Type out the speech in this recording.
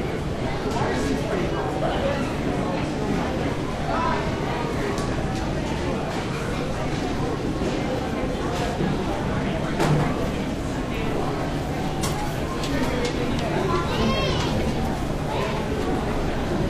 (no speech)